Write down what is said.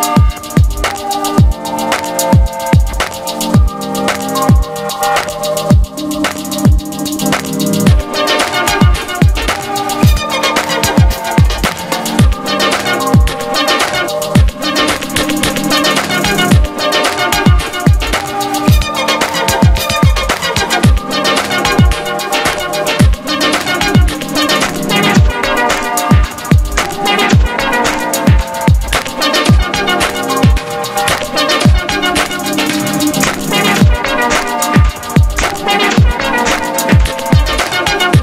(no speech)